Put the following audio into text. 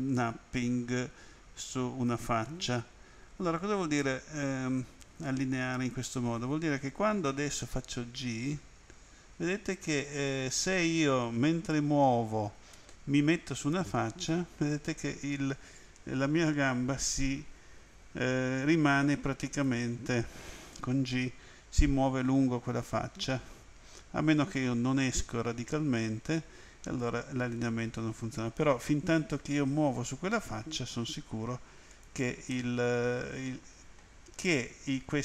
napping su una faccia. Allora, cosa vuol dire allineare in questo modo? Vuol dire che quando adesso faccio G, vedete che se io mentre muovo mi metto su una faccia, vedete che la mia gamba si rimane praticamente con G, si muove lungo quella faccia, a meno che io non esco radicalmente, allora l'allineamento non funziona. Però fin tanto che io muovo su quella faccia sono sicuro che